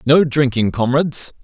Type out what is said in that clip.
No drinking, comrades.